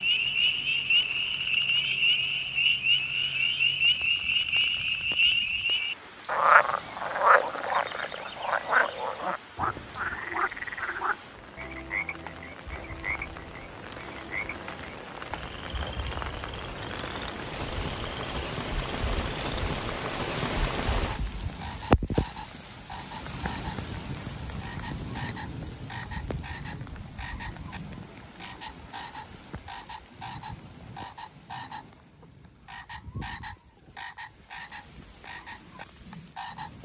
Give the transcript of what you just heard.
(no speech)